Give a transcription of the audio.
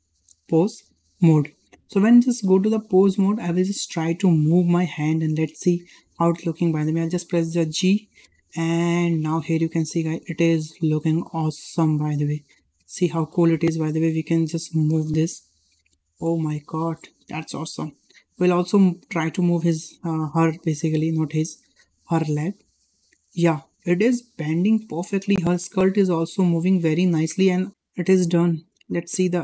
pose mode. So when just go to the pose mode, I will just try to move my hand and let's see how it's looking. By the way, I'll just press the G, and now here you can see guys, it is looking awesome. By the way, see how cool it is. By the way, we can just move this. Oh my god, that's awesome. We'll also try to move his her basically, not his, her leg. Yeah, it is bending perfectly. Her skirt is also moving very nicely and it is done. Let's see the